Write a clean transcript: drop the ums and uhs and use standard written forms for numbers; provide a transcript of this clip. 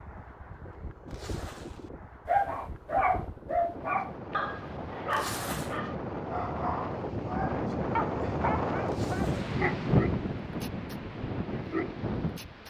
(no speech)